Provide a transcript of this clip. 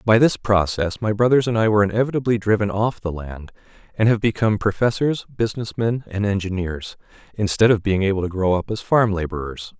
By this process, my brothers and I were inevitably driven off the land and have become professors, businessmen, and engineers, instead of being able to grow up as farm laborers.